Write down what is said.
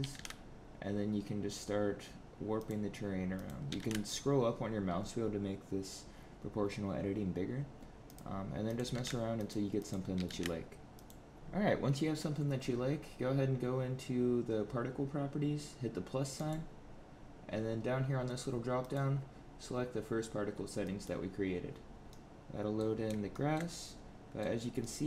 and then you can just start warping the terrain around. You can scroll up on your mouse wheel to make this proportional editing bigger, and then just mess around until you get something that you like. Alright, once you have something that you like, go ahead and go into the particle properties, hit the plus sign, and then down here on this little drop down, select the first particle settings that we created. That'll load in the grass, but as you can see,